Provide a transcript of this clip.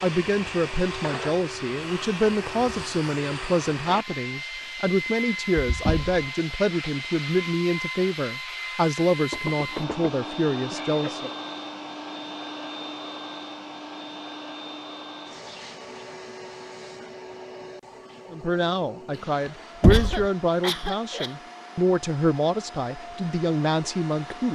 I began to repent my jealousy, which had been the cause of so many unpleasant happenings, and with many tears I begged and pled with him to admit me into favor, as lovers cannot control their furious jealousy. "Emperor now," I cried, "where is your unbridled passion?" Nor to her modest eye did the young man seem uncouth.